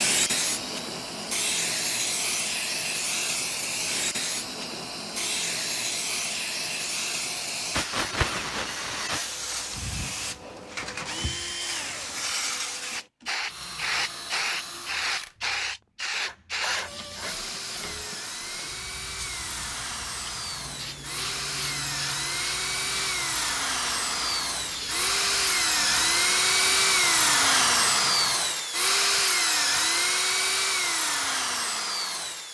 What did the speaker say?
(no speech)